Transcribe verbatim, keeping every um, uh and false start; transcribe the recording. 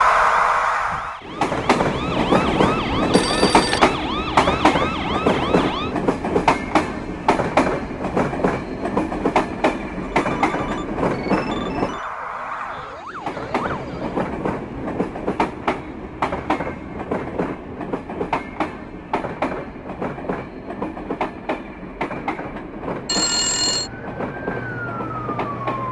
(no speech)